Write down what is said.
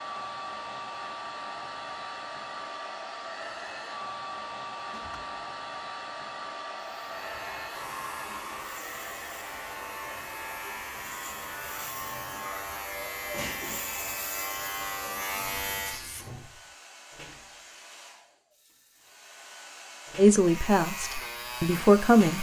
Easily passed, and before coming,